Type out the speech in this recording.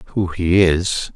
who he is,